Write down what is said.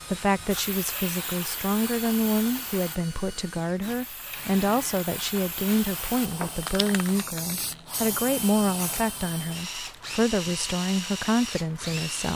The fact that she was physically stronger than the woman who had been put to guard her, and also that she had gained her point with the burly Negro, had a great moral effect on her, further restoring her confidence in herself.